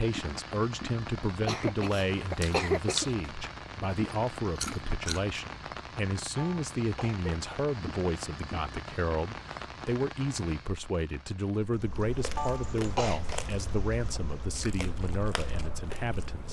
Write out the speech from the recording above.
patients urged him to prevent the delay and danger of a siege by the offer of capitulation, and as soon as the Athenians heard the voice of the Gothic herald, they were easily persuaded to deliver the greatest part of their wealth as the ransom of the city of Minerva and its inhabitants,